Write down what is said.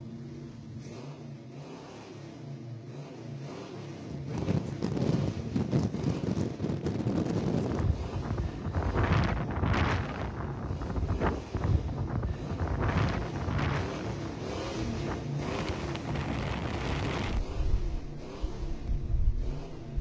(no speech)